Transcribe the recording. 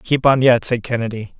Keep on, yeah, said Kennedy.